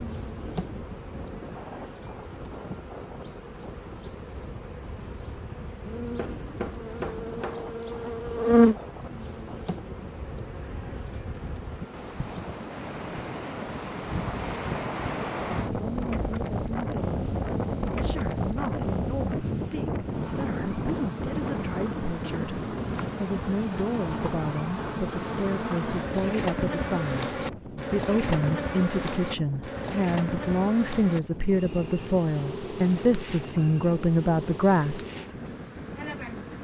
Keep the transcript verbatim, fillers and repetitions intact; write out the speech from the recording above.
Sure enough, an old stake, there, being dead as a dried orchard. There was no door at the bottom, but the staircase was boarded up at the side. It opened into the kitchen. Hands with long fingers appeared above the soil, and this was seen groping about the grass.